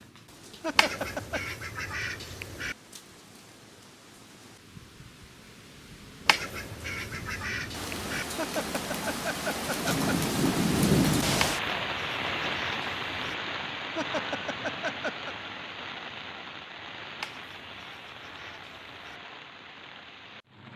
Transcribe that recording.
(no speech)